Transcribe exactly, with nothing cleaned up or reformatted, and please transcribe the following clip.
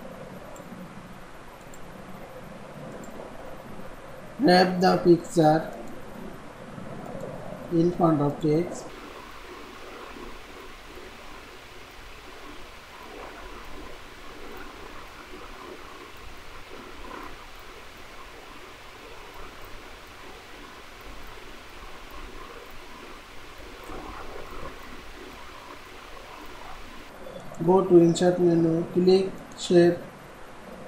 Wrap the picture in front of text. Go to Insert menu, click Shape,